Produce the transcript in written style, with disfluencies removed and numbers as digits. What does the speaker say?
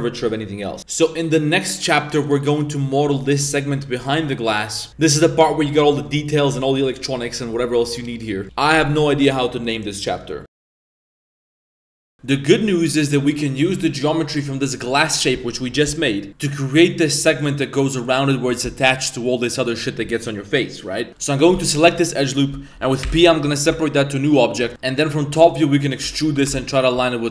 curvature of anything else. So in the next chapter, we're going to model this segment behind the glass. This is the part where you got all the details and all the electronics and whatever else you need here. I have no idea how to name this chapter. The good news is that we can use the geometry from this glass shape which we just made to create this segment that goes around it where it's attached to all this other shit that gets on your face, right? So I'm going to select this edge loop, and with P I'm going to separate that to a new object, and then from top view we can extrude this and try to align it with